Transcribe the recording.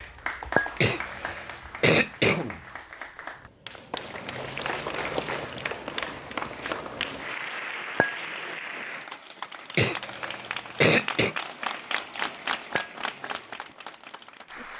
(no speech)